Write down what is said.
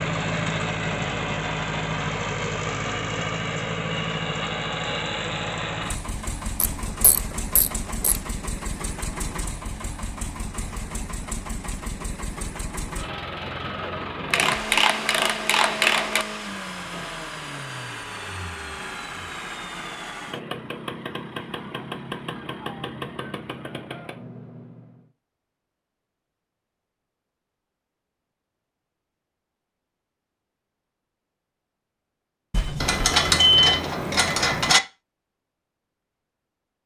(no speech)